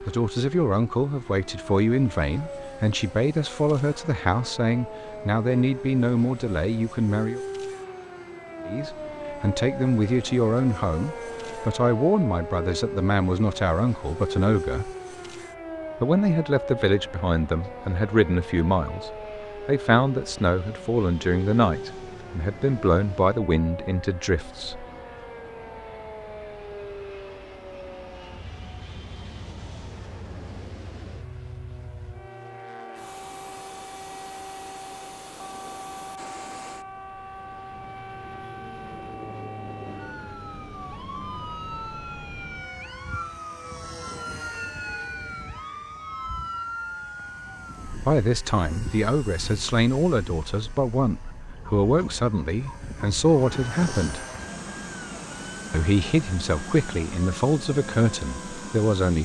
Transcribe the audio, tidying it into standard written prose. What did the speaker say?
The daughters of your uncle have waited for you in vain, and she bade us follow her to the house, saying, now there need be no more delay, you can marry these, and take them with you to your own home. But I warned my brothers that the man was not our uncle, but an ogre. But when they had left the village behind them, and had ridden a few miles, they found that snow had fallen during the night, and had been blown by the wind into drifts. By this time the ogress had slain all her daughters but one, who awoke suddenly and saw what had happened. Though he hid himself quickly in the folds of a curtain, there was only